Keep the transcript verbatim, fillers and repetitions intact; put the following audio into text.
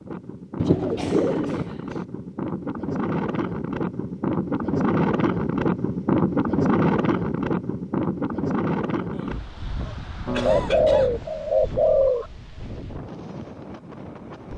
(no speech)